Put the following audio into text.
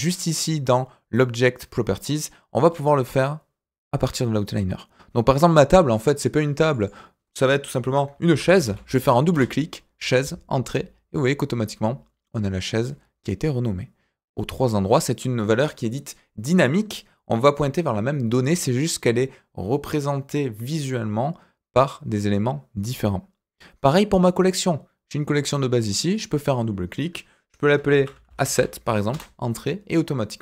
juste ici dans l'Object Properties, on va pouvoir le faire à partir de l'outliner. Donc par exemple ma table, en fait c'est pas une table, ça va être tout simplement une chaise. Je vais faire un double clic, chaise, entrée, et vous voyez qu'automatiquement on a la chaise qui a été renommée. Aux 3 endroits, c'est une valeur qui est dite dynamique. On va pointer vers la même donnée, c'est juste qu'elle est représentée visuellement par des éléments différents. Pareil pour ma collection. J'ai une collection de base ici, je peux faire un double clic, je peux l'appeler Asset par exemple, entrée, et automatiquement